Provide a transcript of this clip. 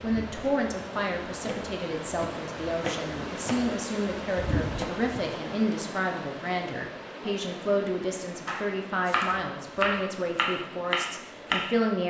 When the torrent of fire precipitated itself into the ocean, the scene assumed a character of terrific and indescribable grandeur. The Pasion flowed to a distance of 35 miles, burning its way through the forests and filling the air